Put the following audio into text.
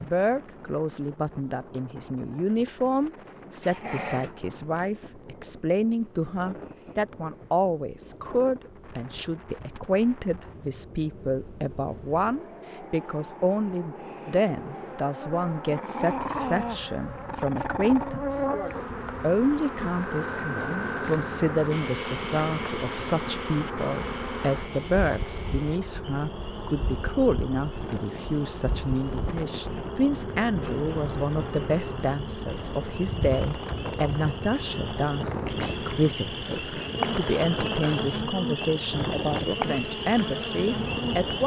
Burke, closely buttoned up in his new uniform, sat beside his wife, explaining to her that one always could and should be acquainted with people above one, because only then does one get satisfaction from acquaintances. Only Countess Helen, considering the society of such people as the Burkes beneath her, could be cruel enough to refuse such an invitation. Prince Andrew was one of the best dancers of his day, and Natasha danced exquisitely. To be entertained with conversation about the French embassy, at